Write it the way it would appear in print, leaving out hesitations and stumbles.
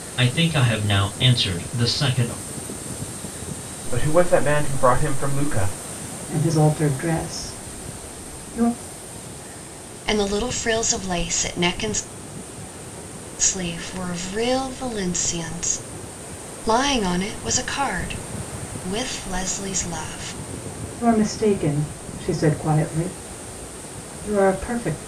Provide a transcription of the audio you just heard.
I think I have now answered the second. But who was that man who brought him from Lucca? And his altered dress. And the little frills of lace at neck and sleeve were of real Valenciennes. Lying on it was a card, with Leslie's love. You are mistaken, she said quietly. You are a perfect